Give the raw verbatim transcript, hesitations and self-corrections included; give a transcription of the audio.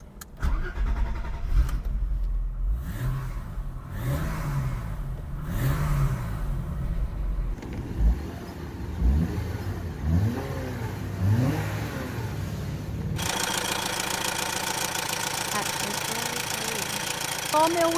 Qual o meu